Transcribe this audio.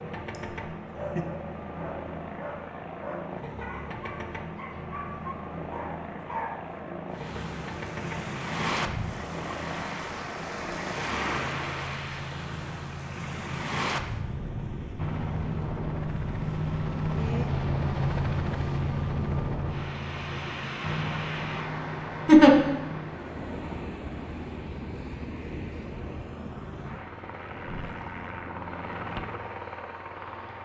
(no speech)